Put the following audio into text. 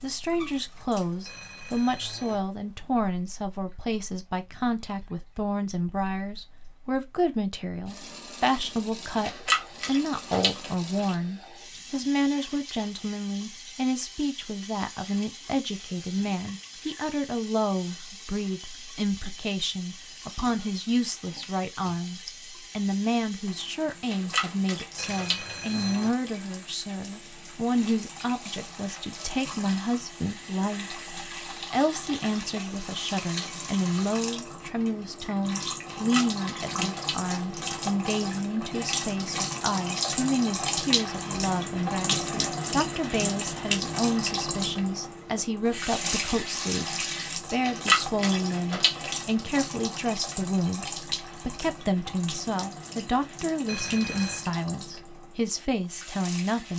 The stranger's clothes, though much soiled and torn in several places by contact with thorns and briars, were of good material, fashionable cut, and not old or worn. His manners were gentlemanly, and his speech was that of an educated man. He uttered a low, breathed imprecation upon his useless right arm, and the man whose sure aim had made it so. "A murderer, sir; one whose object was to take my husband's life." Elsie answered with a shudder, and in low, tremulous tones, leaning on Edward's arm, and gazing into his face with eyes swimming with tears of love and gratitude. Dr. Balis had his own suspicions as he ripped up the coat sleeves, bared the swollen limb, and carefully dressed the wound, but kept them to himself. The doctor listened in silence, his face telling nothing.